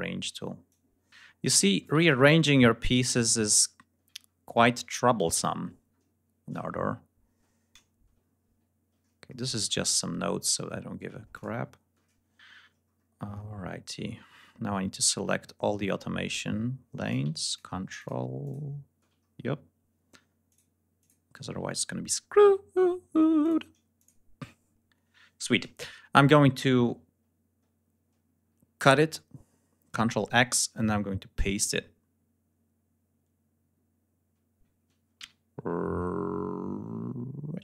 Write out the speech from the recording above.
range tool. You see, rearranging your pieces is quite troublesome in Ardour. Okay, this is just some notes, so I don't give a crap. Alrighty. Now I need to select all the automation lanes. Control. Yep. Because otherwise it's going to be screwed. Sweet. I'm going to cut it. Control X, and I'm going to paste it.